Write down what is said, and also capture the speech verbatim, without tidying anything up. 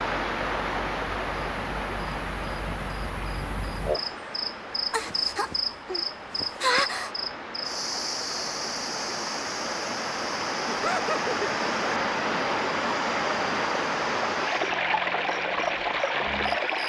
(no speech)